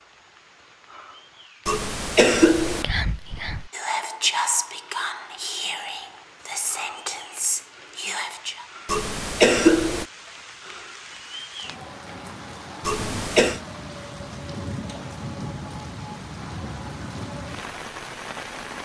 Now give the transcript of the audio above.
You have just begun hearing the sentence. You have just...